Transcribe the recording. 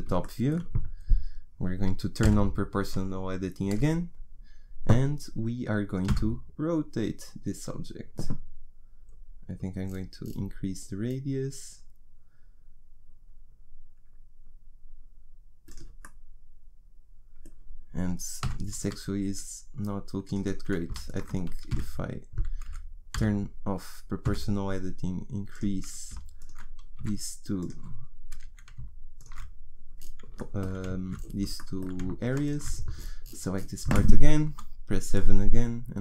top view. We're going to turn on proportional editing again, and we are going to rotate this object. I think I'm going to increase the radius. And this actually is not looking that great. I think if I turn off proportional editing, increase these two areas, select this part again, press 7 again,